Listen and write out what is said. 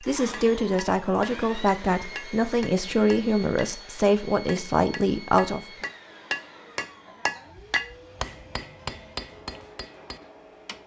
This is due to the psychological fact that nothing is truly humorous save what is slightly out of